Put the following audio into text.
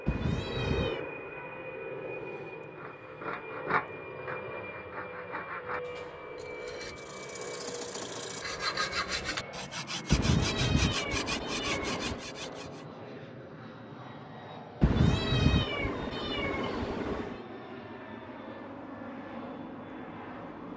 (no speech)